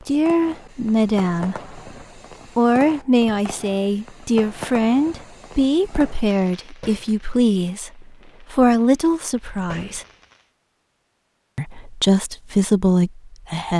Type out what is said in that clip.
Dear Madame, or may I say, dear friend, be prepared, if you please, for a little surprise. Just visible ahead.